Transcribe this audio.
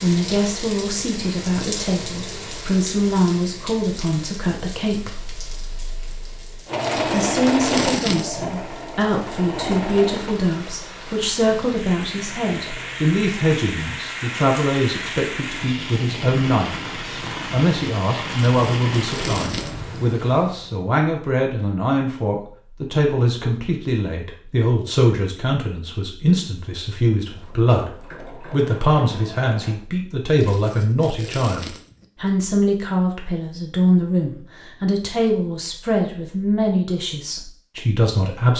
When the guests were all seated about the table, Prince Milan was called upon to cut the cake. As soon as he had done so, out flew 2 beautiful doves, which circled about his head. Beneath hedgings, the traveller is expected to eat with his own knife. Unless he asks, no other will be supplied. With a glass, a wang of bread and an iron fork, the table is completely laid. The old soldier's countenance was instantly suffused with blood. With the palms of his hands he beat the table like a naughty child. Handsomely carved pillars adorn the room, and a table was spread with many dishes. She does not